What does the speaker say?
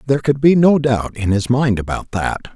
There could be no doubt in his mind about that.